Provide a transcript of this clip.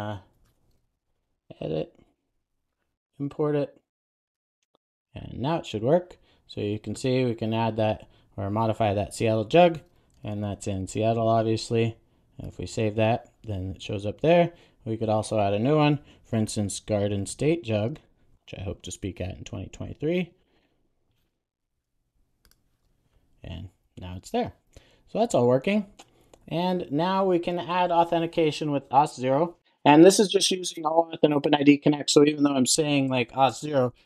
edit, import it, and now it should work. So you can see we can add that or modify that Seattle jug, and that's in Seattle obviously. And if we save that, then it shows up there. We could also add a new one, for instance, Garden State jug, which I hope to speak at in 2023. And now it's there. So that's all working. And now we can add authentication with Auth0. And this is just using OAuth and OpenID Connect. So even though I'm saying like Auth0,